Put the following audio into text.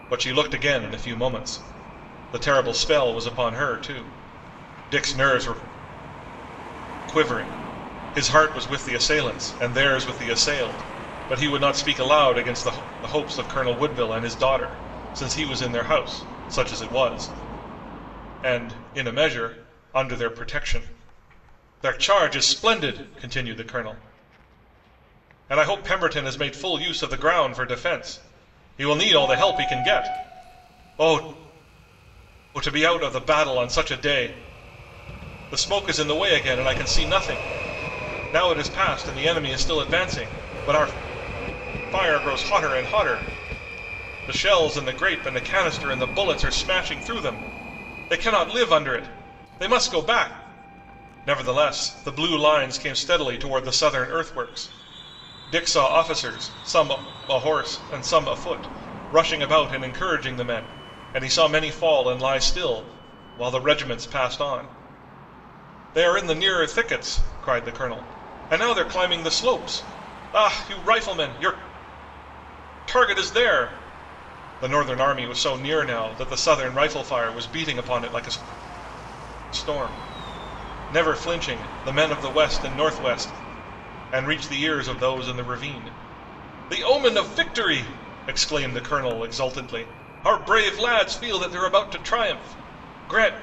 but she looked again in a few moments. The terrible spell was upon her too. Dick's nerves were quivering. His heart was with the assailants, and theirs with the assailed, but he would not speak aloud against the hopes of Colonel Woodville and his daughter, since he was in their house, such as it was, and, in a measure, under their protection. "Their charge is splendid," continued the colonel, "and I hope Pemberton has made full use of the ground for defense. He will need all the help he can get. Oh, to be out of the battle on such a day! The smoke is in the way again, and I can see nothing. Now it is past, and the enemy is still advancing, but our fire grows hotter and hotter. The shells and the grape and the canister and the bullets are smashing through them. They cannot live under it. They must go back." Nevertheless, the blue lines came steadily toward the southern earthworks. Dick saw officers, some a horse and some afoot, rushing about and encouraging the men, and he saw many fall and lie still, while the regiments passed on. "They are in the nearer thickets," cried the colonel, "and now they're climbing the slopes. Ah, you riflemen, your target is there!" The Northern army was so near now that the Southern rifle fire was beating upon it like a storm. Never flinching, the men of the west and northwest, and reached the ears of those in the ravine. "The omen of victory!" exclaimed the colonel exultantly. "Our brave lads feel that they're about to triumph. Grant